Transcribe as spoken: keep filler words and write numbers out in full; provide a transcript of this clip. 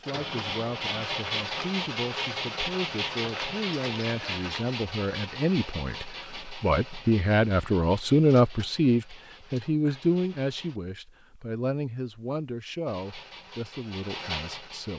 like as well to ask her how feasible she supposed it for a poor young man to resemble her at any point. But he had, after all, soon enough perceived that he was doing as she wished by letting his wonder show just a little as silly.